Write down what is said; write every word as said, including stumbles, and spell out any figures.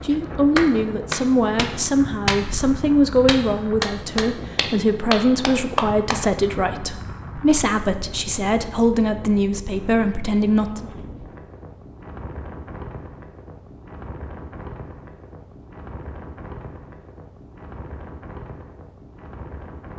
She only knew that somewhere, somehow, something was going wrong without her, and her presence was required to set it right. "Miss Abbott," she said, holding out the newspaper and pretending not to.